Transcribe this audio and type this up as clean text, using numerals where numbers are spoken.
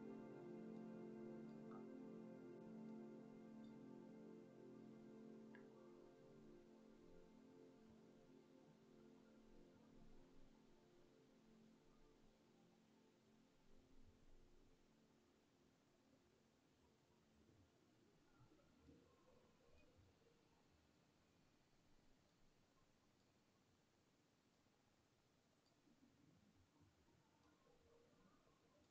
(no speech)